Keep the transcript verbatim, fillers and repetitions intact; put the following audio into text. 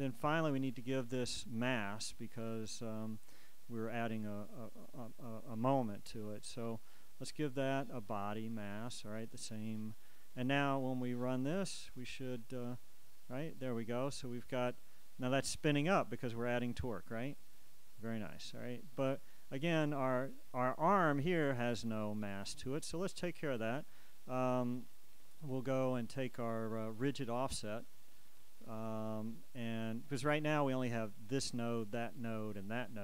Then finally we need to give this mass because um, we're adding a, a, a, a moment to it. So let's give that a body mass, all right, the same. And now when we run this, we should, uh, right, there we go. So we've got, now that's spinning up because we're adding torque, right? Very nice, all right. But again, our, our arm here has no mass to it, so let's take care of that. Um, we'll go and take our uh, rigid offset. Um, and because right now we only have this node, that node, and that node.